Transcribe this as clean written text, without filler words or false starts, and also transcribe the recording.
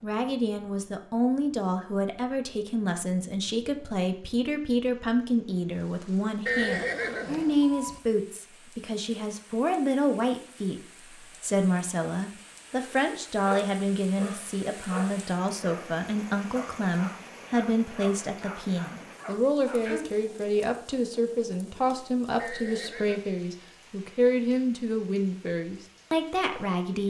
Raggedy Ann was the only doll who had ever taken lessons, and she could play Peter Peter Pumpkin Eater with one hand. "Her name is Boots because she has 4 little white feet," said Marcella. The French dolly had been given a seat upon the doll sofa, and Uncle Clem had been placed at the piano. The roller fairies carried Freddie up to the surface and tossed him up to the spray fairies, who carried him to the wind fairies. "Like that, Raggedy,"